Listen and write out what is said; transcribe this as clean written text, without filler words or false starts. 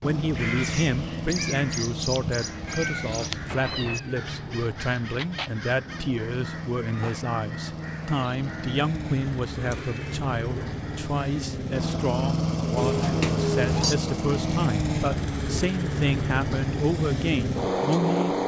When he released him, Prince Andrew saw that Kutuzov's flappy lips were trembling and that tears were in his eyes. The young queen was to have her child twice as strong or set as the first time, but the same thing happened over again. Only